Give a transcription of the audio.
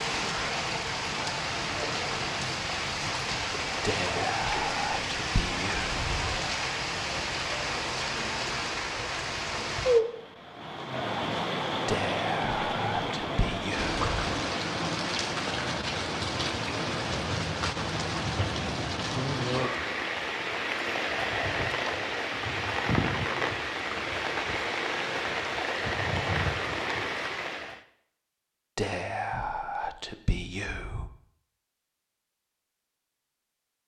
Dare to be you.